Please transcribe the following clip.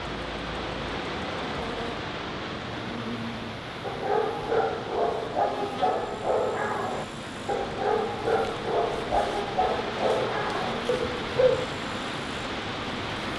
(no speech)